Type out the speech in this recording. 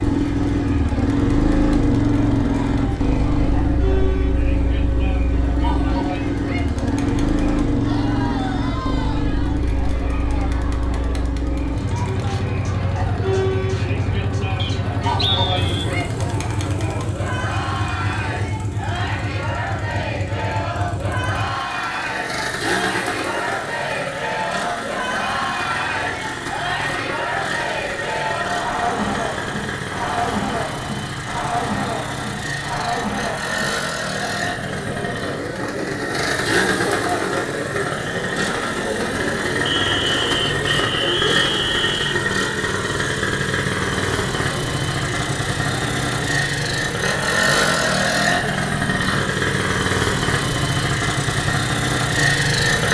(no speech)